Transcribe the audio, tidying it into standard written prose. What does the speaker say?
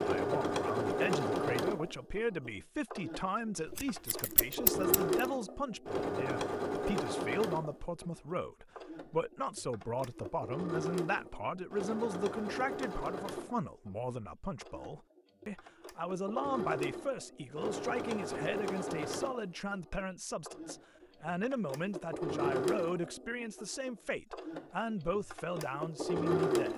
I walked around the edge of the crater, which appeared to be 50 times at least as capacious as the Devil's Punch Bowl near Petersfield on the Portsmouth Road, but not so broad at the bottom, as in that part it resembles the contracted part of a funnel more than a punch bowl. I was alarmed by the first eagle striking its head against a solid transparent substance, and in a moment that which I rode experienced the same fate, and both fell down seemingly dead.